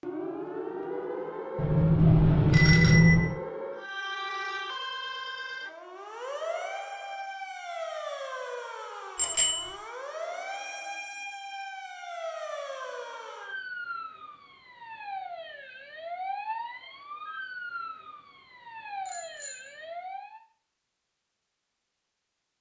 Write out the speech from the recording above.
(no speech)